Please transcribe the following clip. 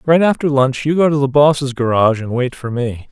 Right after lunch, you go to the boss's garage and wait for me.